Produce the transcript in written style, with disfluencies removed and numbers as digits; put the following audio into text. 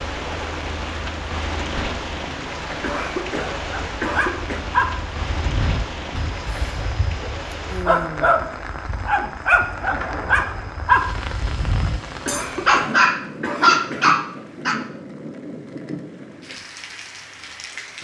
(no speech)